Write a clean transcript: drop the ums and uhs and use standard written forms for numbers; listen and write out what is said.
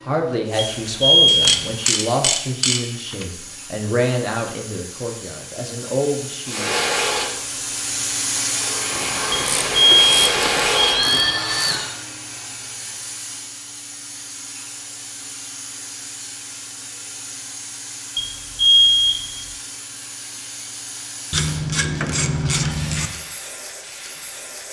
Hardly had she swallowed them when she lost her human shape and ran out into the courtyard as an old sheep.